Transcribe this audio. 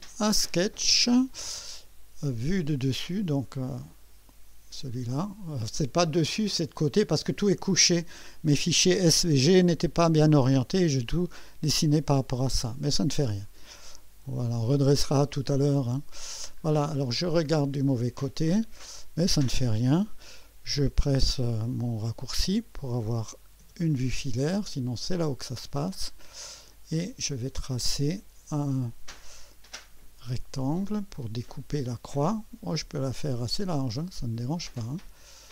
un sketch vu de dessus, donc celui-là, c'est pas dessus, c'est de côté parce que tout est couché. Mes fichiers SVG n'étaient pas bien orientés et j'ai tout dessiné par rapport à ça, mais ça ne fait rien. Voilà, on redressera tout à l'heure. Hein. Voilà, alors je regarde du mauvais côté, mais ça ne fait rien. Je presse mon raccourci pour avoir une vue filaire, sinon c'est là où que ça se passe. Et je vais tracer un rectangle pour découper la croix. Moi, je peux la faire assez large, hein, ça ne me dérange pas. Hein.